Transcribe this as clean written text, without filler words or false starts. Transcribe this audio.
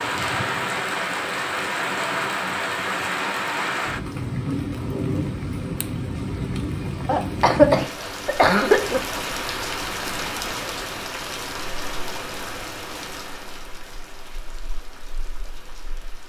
(no speech)